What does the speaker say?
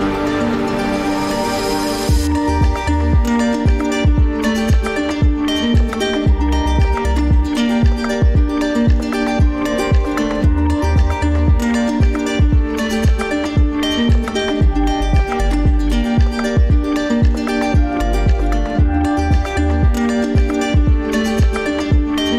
(no speech)